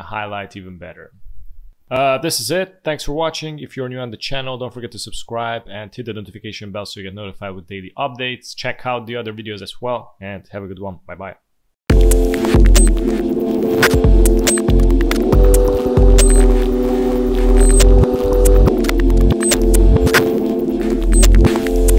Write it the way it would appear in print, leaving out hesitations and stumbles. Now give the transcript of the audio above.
highlight even better. This is it. Thanks for watching. If you're new on the channel, don't forget to subscribe and hit the notification bell so you get notified with daily updates. Check out the other videos as well, and have a good one. Bye bye.